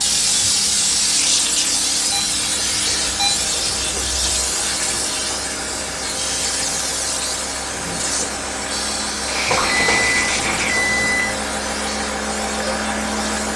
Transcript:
(no speech)